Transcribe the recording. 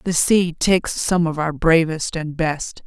The seed takes some of our bravest and best